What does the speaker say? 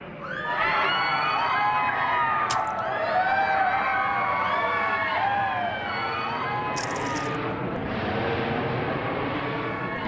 (no speech)